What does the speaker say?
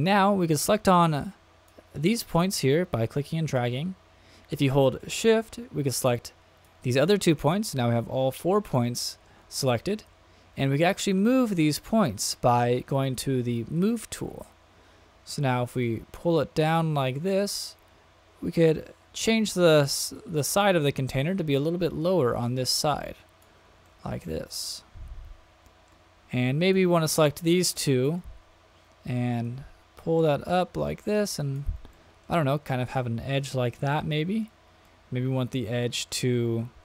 Now we can select on these points here by clicking and dragging. If you hold shift, we can select these other 2 points. Now we have all 4 points selected, and we can actually move these points by going to the move tool. So now if we pull it down like this, we could change the side of the container to be a little bit lower on this side, like this. And maybe we want to select these 2 and pull that up like this, and I don't know, kind of have an edge like that maybe. Maybe we want the edge to